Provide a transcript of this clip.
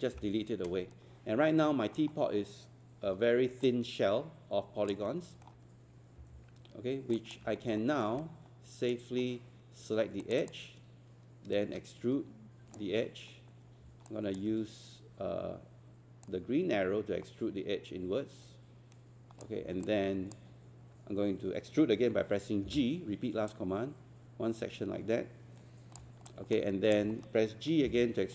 just delete it away. And right now my teapot is a very thin shell of polygons, okay, which I can now safely select the edge, then extrude the edge. I'm going to use the green arrow to extrude the edge inwards, okay, and then I'm going to extrude again by pressing G, repeat last command, one section like that, okay, and then press G again to extrude